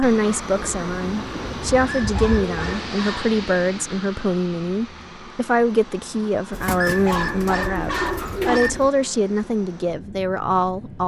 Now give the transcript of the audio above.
Her nice books are mine. She offered to give me them, and her pretty birds, and her pony Minnie, if I would get the key of our room and let her out. But I told her she had nothing to give. They were all